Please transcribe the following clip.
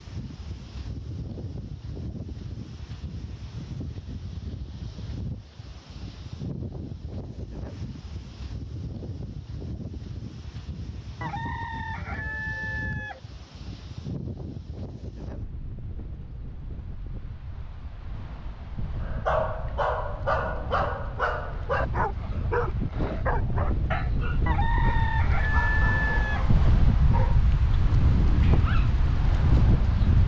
(no speech)